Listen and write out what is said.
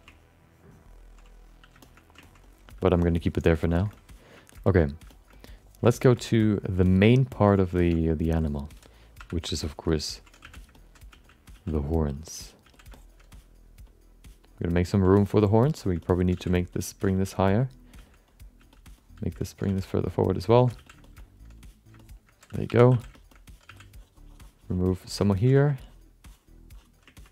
But I'm going to keep it there for now. Okay, let's go to the main part of the animal, which is of course the horns. I'm going to make some room for the horns, so we probably need to bring this higher. Bring this further forward as well. There you go. Remove some here.